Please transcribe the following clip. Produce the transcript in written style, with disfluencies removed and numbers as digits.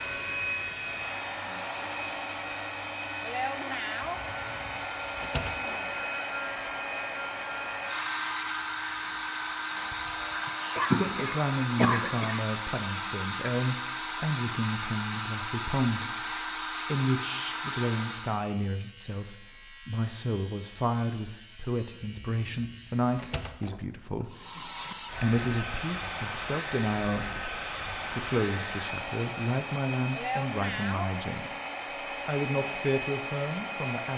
เร็วหนาวClimbing the Farmer Puddingstone's Elm and looking from the glassy pond, in which the glowing sky mirrored itself, my soul was fired with poetic inspiration. The night is beautiful, and it is a piece of self-denial to close the shutter, light my lamp, and write in my journal. I would not fear to affirm from the